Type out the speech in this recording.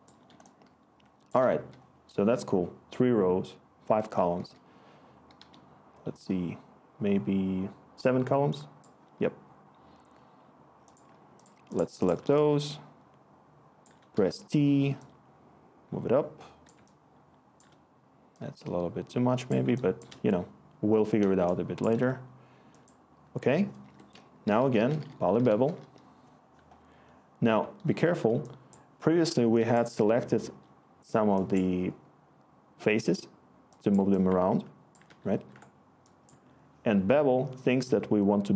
All right, so that's cool. 3 rows, 5 columns. Let's see, maybe 7 columns? Yep. Let's select those. Press T, move it up. That's a little bit too much maybe, but you know, we'll figure it out a bit later. Okay, now again, poly bevel. Now, be careful. Previously, we had selected some of the faces to move them around, right? And bevel thinks that we want to